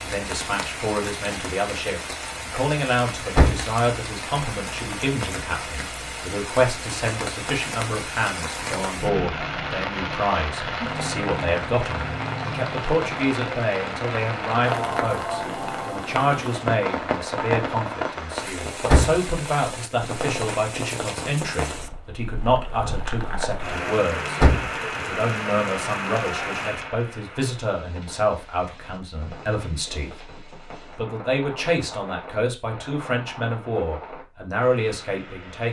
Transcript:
then dispatch 4 of his men to the other ship, calling aloud to them and desired that his complement should be given to the captain, with a request to send a sufficient number of hands to go on board their new prize, to see what they had gotten, and kept the Portuguese at bay until they had arrived at the boats, when the charge was made and a severe conflict ensued. But so put about was that official by Chichikov's entry that he could not utter 2 consecutive words. He could only murmur some rubbish which left both his visitor and himself out of countenance elephant's teeth. But that they were chased on that coast by 2 French men of war, and narrowly escaped being taken